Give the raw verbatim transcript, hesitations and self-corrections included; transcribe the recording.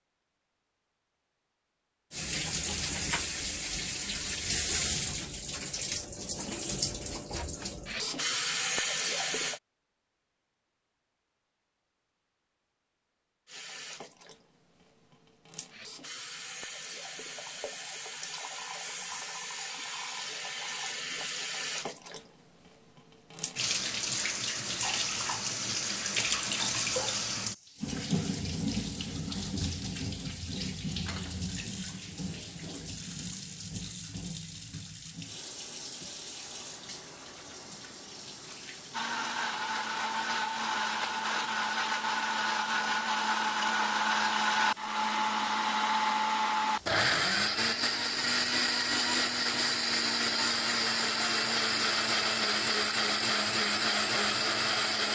(no speech)